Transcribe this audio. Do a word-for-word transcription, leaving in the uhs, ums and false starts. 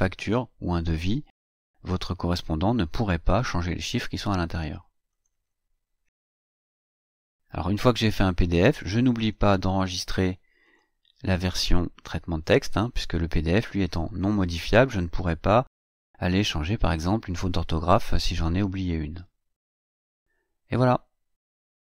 facture ou un devis, votre correspondant ne pourrait pas changer les chiffres qui sont à l'intérieur. Alors une fois que j'ai fait un P D F, je n'oublie pas d'enregistrer la version traitement de texte, hein, puisque le P D F lui étant non modifiable, je ne pourrais pas aller changer par exemple une faute d'orthographe si j'en ai oublié une. Et voilà.